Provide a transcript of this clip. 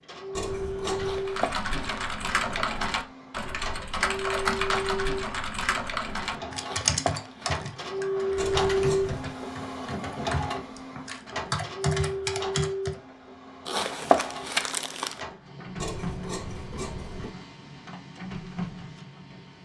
(no speech)